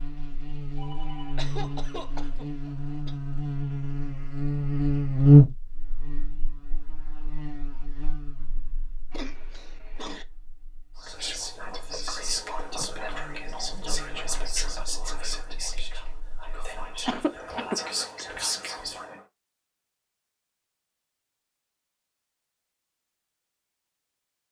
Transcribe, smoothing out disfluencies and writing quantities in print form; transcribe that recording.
(no speech)